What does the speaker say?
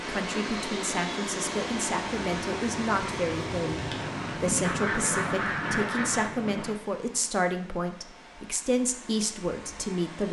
country between San Francisco and Sacramento is not very big. The Central Pacific, taking Sacramento for its starting point, extends eastward to meet the